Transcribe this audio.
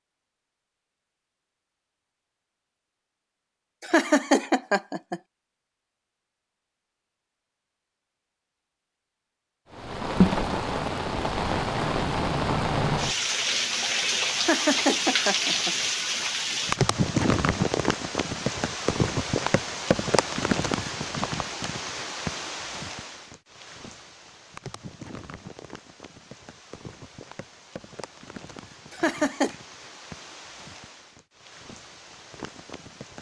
(no speech)